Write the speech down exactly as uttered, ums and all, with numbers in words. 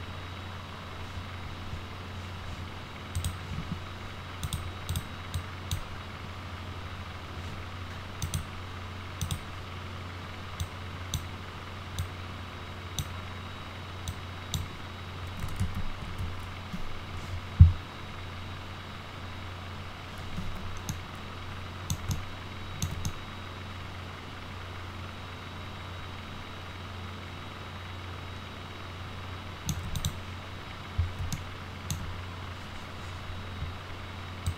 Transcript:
(no speech)